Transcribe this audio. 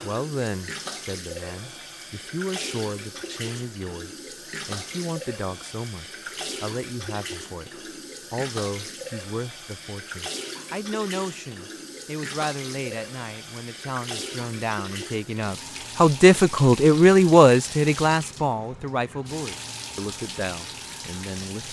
"Well then," said the man, "if you are sure that the chain is yours, and if you want the dog so much, I'll let you have him for it, although he's worth the fortune." I'd no notion. It was rather late at night when the challenge was thrown down and taken up. How difficult it really was to hit a glass ball with the rifle bullet. I looked at Dal, and then lifted